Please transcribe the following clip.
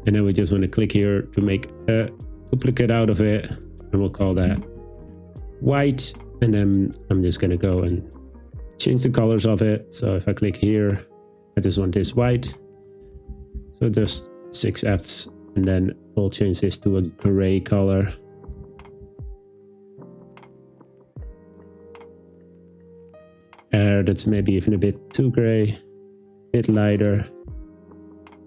And then we just want to click here to make a duplicate out of it, and we'll call that white. And then I'm just going to go and change the colors of it. So if I click here, I just want this white, so just 6 Fs, and then we'll change this to a gray color. That's maybe even a bit too gray, a bit lighter.